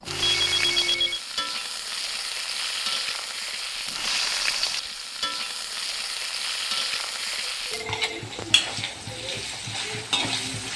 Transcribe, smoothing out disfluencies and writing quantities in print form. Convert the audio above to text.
(no speech)